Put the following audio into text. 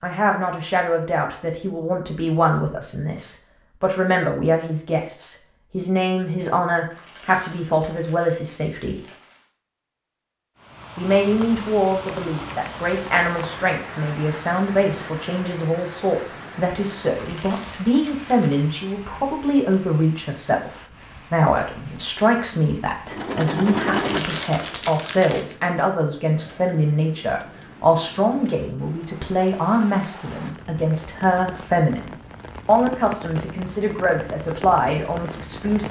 I have not a shadow of doubt that he will want to be one with us in this, but remember we are his guests. His name, his honour, have to be thought of as well as his safety. We may lean towards a belief that great animal strength may be a sound base for changes of all sorts. That is so, but being feminine, she will probably overreach herself. Now, Adam, it strikes me that, as we have to protect ourselves and others against feminine nature, our strong game will be to play our masculine against her feminine. Long accustomed to consider growth as applied almost exclusively